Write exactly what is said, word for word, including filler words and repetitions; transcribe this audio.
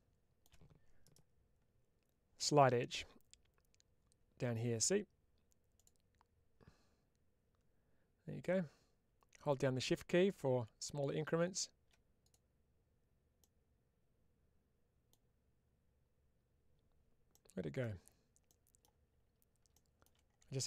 Slight edge down here, see? There you go. Hold down the shift key for smaller increments. Where'd it go?